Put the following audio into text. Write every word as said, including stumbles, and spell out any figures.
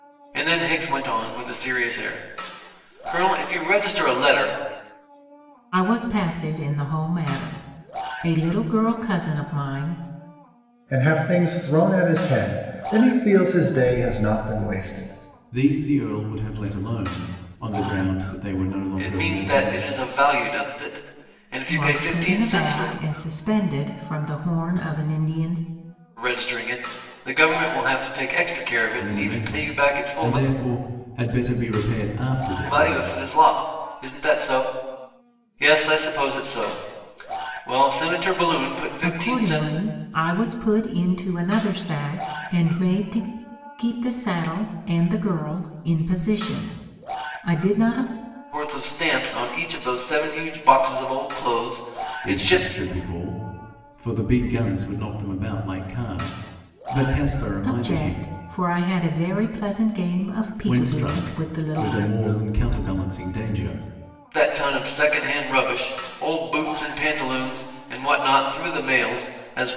And then Higgs went on with a serious air. Colonel, if you register a letter... I was passive in the whole matter. A little girl cousin of mine. And have things thrown at his head, then he feels his day has not been wasted. These the Earl would have let alone, on the ground that they were no longer... It means that it is of value, doesn't it? And if you pay fifteen cents for it... and suspended from the horn of an Indian... registering it, the government will have to take extra care of it and even pay you back its full value. And therefore, had better be repaired after the value of it is lost. Isn't that so? Yes, I suppose it's so. Well, Senator Balloon put fifteen cents... I was put into another sack and made to keep the saddle and the girl in position. I did not... worth of stamps on each of those seven huge boxes of old clothes. It shipped before, for the big guns would knock them about like cards. But Caspar reminded him, for I had a very pleasant game of peekaboo with the little... was a more than counterbalancing danger. That ton of second-hand rubbish, old boots and pantaloons, and whatnot through the mails, as